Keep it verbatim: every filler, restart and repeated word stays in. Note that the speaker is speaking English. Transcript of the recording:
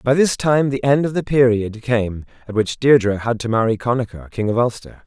By this time the end of the period came at which Deirdre had to marry Connachar, king of Ulster.